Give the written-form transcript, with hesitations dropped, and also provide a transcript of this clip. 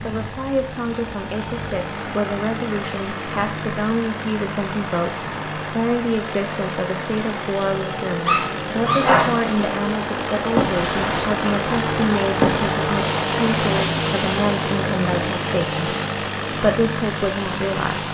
The reply of Congress on April 5th was a resolution passed predominantly dissenting votes, declaring the existence of a state of war with Germany. Never before in the annals of civilization has an attempt been made to take as much control of a man's income by taxation. But this hope was not realized.